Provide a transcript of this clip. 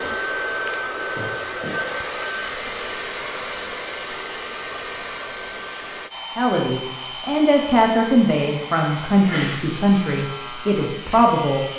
And as cats are conveyed from country to country, it is probable